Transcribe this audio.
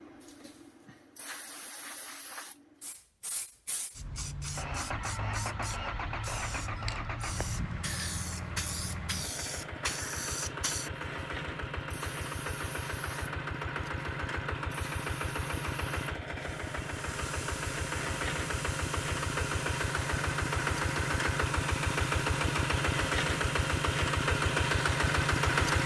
(no speech)